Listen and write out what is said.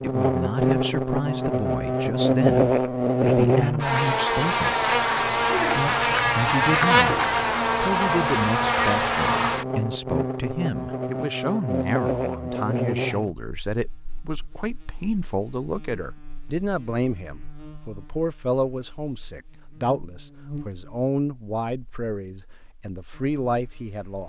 It would not have surprised the boy just then if the animal had spoken. But as he did not, Toby did the next best thing and spoke to him. It was so narrow on Tanya's shoulders that it was quite painful to look at her. Did not blame him, for the poor fellow was homesick, doubtless, for his own wide prairies and the free life he had lost.